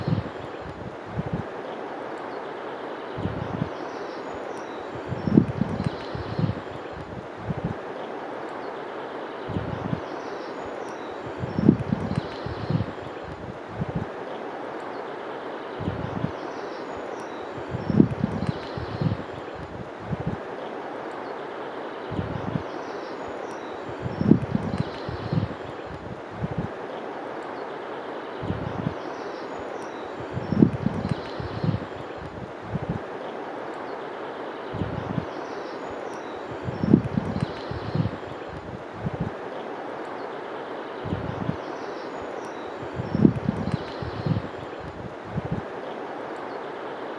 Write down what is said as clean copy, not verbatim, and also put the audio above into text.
(no speech)